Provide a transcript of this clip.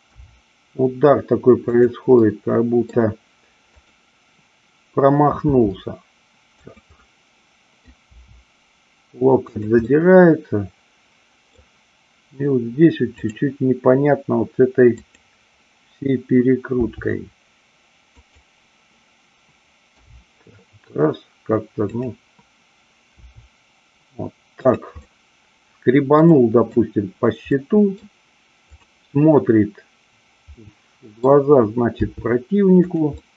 Удар такой происходит, как будто промахнулся. Локоть задирается. И вот здесь вот чуть-чуть непонятно вот с этой всей перекруткой. Раз, как-то, ну, вот так. Скребанул, допустим, по щиту. Смотрит в глаза, значит, противнику.